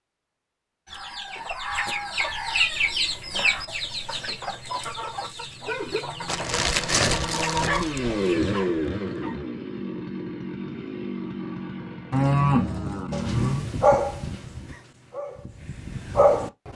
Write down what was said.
(no speech)